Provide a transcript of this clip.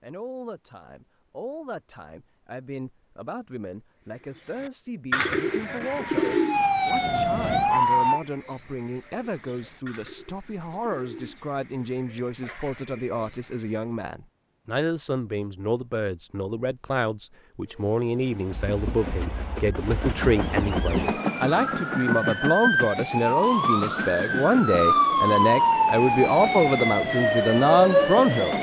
And all that time, I've been about women like a thirsty beast looking for water. What child under a modern upbringing ever goes through the stuffy horrors described in James Joyce's Portrait of the Artist as a young man? Neither the sunbeams, nor the birds, nor the red clouds, which morning and evening sailed above him, gave the little tree any pleasure. I like to dream of a blonde goddess in her own Venusberg one day, and the next I would be off over the mountains with a nun Brunhild.